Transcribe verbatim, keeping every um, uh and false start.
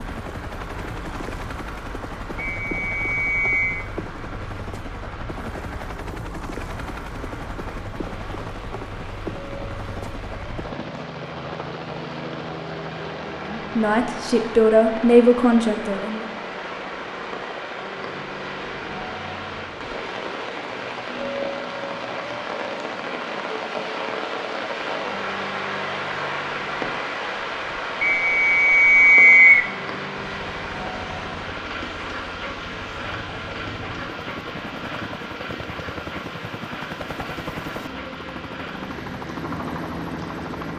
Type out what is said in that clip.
ninth Shipbuilder Naval Contractor.